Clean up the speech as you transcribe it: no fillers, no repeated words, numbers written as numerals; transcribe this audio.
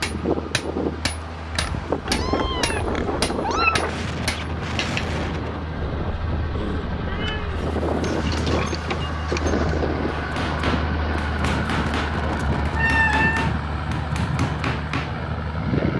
(no speech)